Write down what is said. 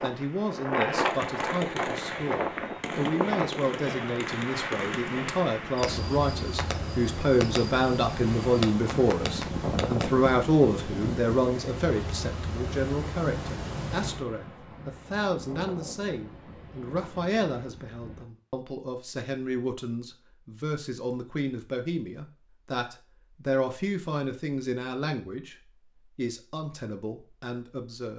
and he was in this but a type of the school, for we may as well designate in this way the entire class of writers whose poems are bound up in the volume before us, and throughout all of whom there runs a very perceptible general character. Astoreth, 1,000 and the same, and Rafaela has beheld them. Example of Sir Henry Wotton's Verses on the Queen of Bohemia, that there are few finer things in our language, is untenable and absurd.